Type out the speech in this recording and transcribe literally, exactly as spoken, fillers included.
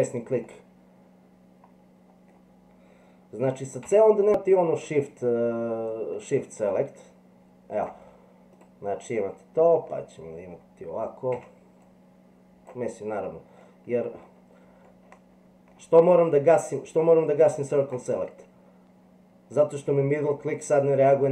desni klik. Znači sa C onda nemate i ono shift, uh, shift select. Evo. Znači imate to, pa ćemo imati ovako. Mislim naravno, jer što moram da gasim, što moram da gasim circle select? Zato što mi middle click sad ne reaguje